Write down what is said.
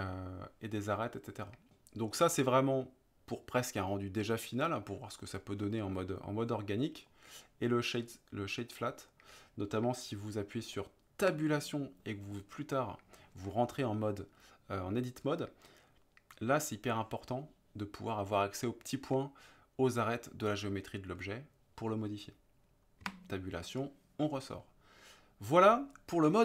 et des arêtes, etc. Donc ça, c'est vraiment pour presque un rendu déjà final, hein, pour voir ce que ça peut donner en mode organique. Et le shade flat, notamment si vous appuyez sur tabulation et que vous, plus tard, vous rentrez en mode en edit mode, là, c'est hyper important de pouvoir avoir accès aux petits points, aux arêtes de la géométrie de l'objet pour le modifier. Tabulation, on ressort. Voilà pour le mode